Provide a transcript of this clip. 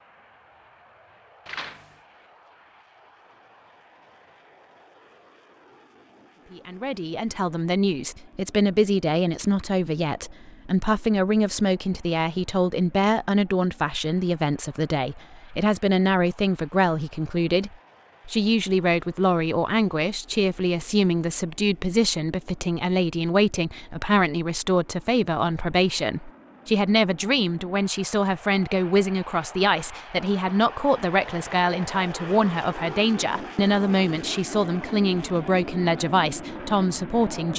And ready and tell them the news. It's been a busy day and it's not over yet. And puffing a ring of smoke into the air, he told in bare, unadorned fashion the events of the day. It has been a narrow thing for Grell, he concluded. She usually rode with Laurie or Anguish, cheerfully assuming the subdued position befitting a lady-in-waiting, apparently restored to favour on probation. She had never dreamed, when she saw her friend go whizzing across the ice, that he had not caught the reckless girl in time to warn her of her danger. In another moment she saw them clinging to a broken ledge of ice, Tom supporting